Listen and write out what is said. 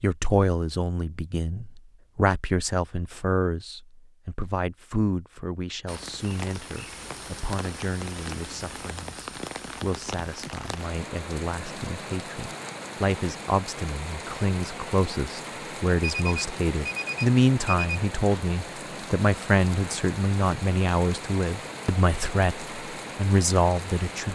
Your toil is only begin. Wrap yourself in furs and provide food, for we shall soon enter upon a journey where your sufferings will satisfy my everlasting hatred. Life is obstinate and clings closest where it is most hated. In the meantime, he told me that my friend had certainly not many hours to live. With my threat and resolve that it should